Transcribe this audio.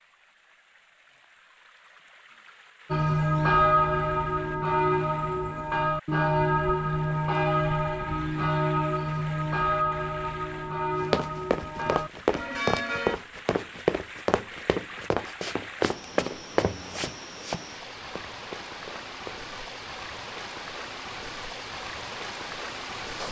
(no speech)